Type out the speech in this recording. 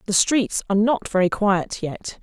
The streets are not very quiet yet.